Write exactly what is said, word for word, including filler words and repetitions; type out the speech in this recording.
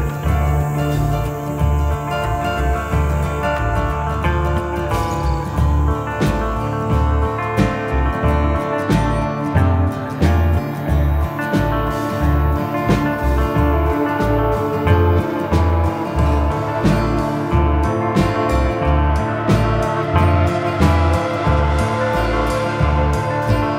(no speech)